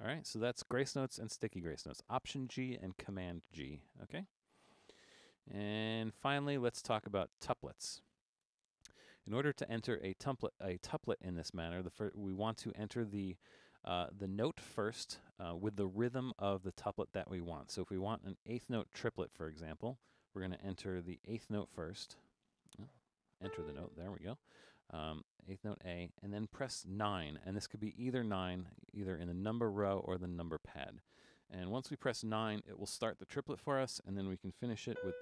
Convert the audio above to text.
All right, so that's Grace Notes and Sticky Grace Notes. Option G and Command G, okay? And finally, let's talk about tuplets. In order to enter a tuplet in this manner, we want to enter the note first with the rhythm of the tuplet that we want. So if we want an 8th note triplet, for example, we're going to enter the 8th note first. Enter the note, there we go. 8th note A, and then press 9. And this could be either 9, either in the number row or the number pad. And once we press 9, it will start the triplet for us, and then we can finish it with